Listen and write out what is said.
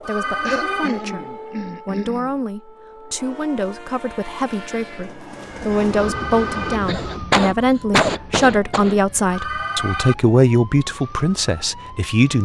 There was but little furniture, one door only, 2 windows covered with heavy drapery. The windows bolted down and evidently shuttered on the outside. It will take away your beautiful princess if you do